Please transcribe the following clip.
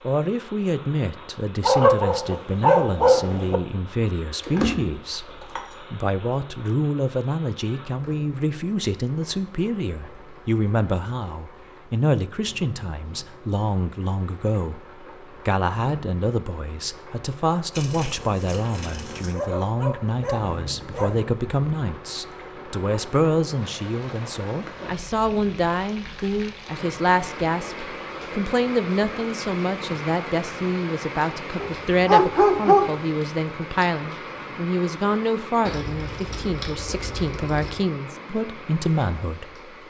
Or if we admit a disinterested benevolence in the inferior species, by what rule of analogy can we refuse it in the superior? You remember how, in early Christian times, long, long ago, Galahad and other boys had to fast and watch by their armour during the long night hours before they could become knights, to wear spurs and shield and sword. I saw one die who, at his last gasp, complained of nothing so much as that destiny was about to cut the thread of a chronicle he was then compiling, when he was gone no farther than the 15th or 16th of our kings. Into manhood.